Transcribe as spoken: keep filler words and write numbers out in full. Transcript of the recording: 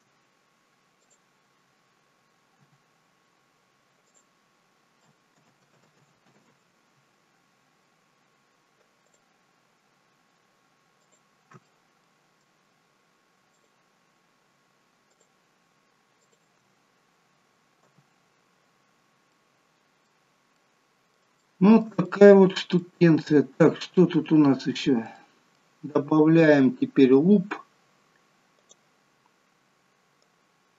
Вот такая вот штукенция. Так, что тут у нас еще? Добавляем теперь луп.